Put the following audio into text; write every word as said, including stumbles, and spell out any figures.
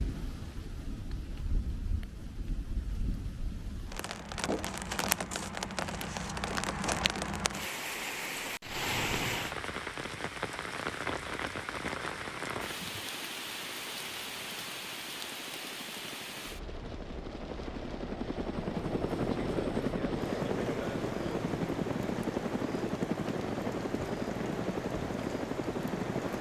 (no speech)